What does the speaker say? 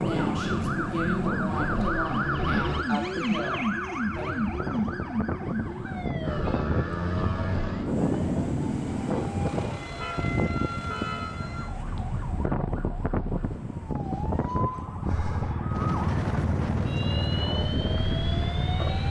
and she's beginning to walk along the path up the hill.